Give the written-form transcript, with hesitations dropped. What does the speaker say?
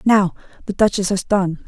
Now, the Duchess has done.